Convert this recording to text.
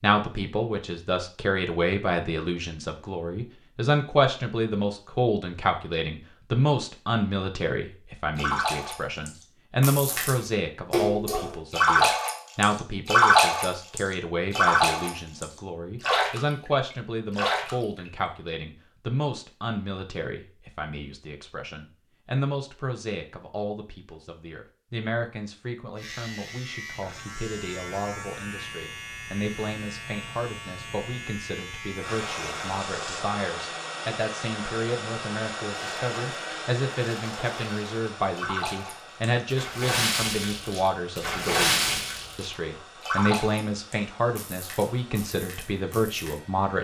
Now the people, which is thus carried away by the illusions of glory, is unquestionably the most cold and calculating, the most unmilitary, if I may use the expression, and the most prosaic of all the peoples of the earth. Now the people, which is thus carried away by the illusions of glory, is unquestionably the most cold and calculating, the most unmilitary, if I may use the expression, and the most prosaic of all the peoples of the earth. The Americans frequently term what we should call cupidity a laudable industry, and they blame as faint-heartedness what we consider to be the virtue of moderate desires. At that same period, North America was discovered, as if it had been kept in reserve by the deity, and had just risen from beneath the waters of the gold industry, and they blame as faint-heartedness what we consider to be the virtue of moderate